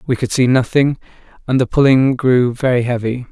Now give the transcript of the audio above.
We could see nothing, and the pulling grew very heavy.